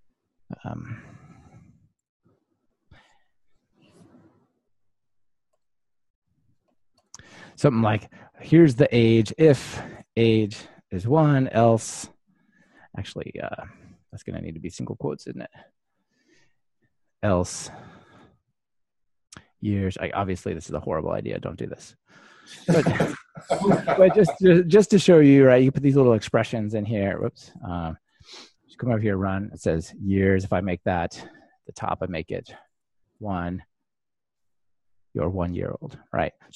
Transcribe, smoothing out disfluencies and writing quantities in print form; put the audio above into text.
something like, here's the age, if age is 1, else, actually, that's going to need to be single quotes, isn't it? Else years, obviously this is a horrible idea, don't do this. But, but just to show you, right, you put these little expressions in here, whoops, just come over here, run, it says years, if I make that the top, I make it 1, you're 1 year old, right?